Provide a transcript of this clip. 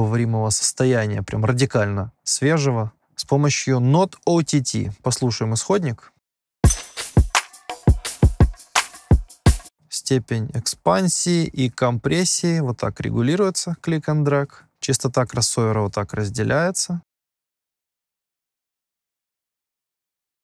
говоримого состояния, прям радикально свежего, с помощью нот OTT. Послушаем исходник. Степень экспансии и компрессии вот так регулируется, click and drag. Частота кроссовера вот так разделяется.